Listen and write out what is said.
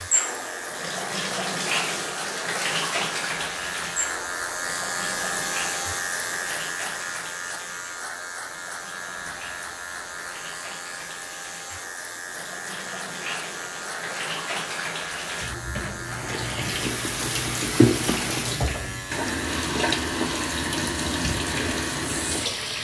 (no speech)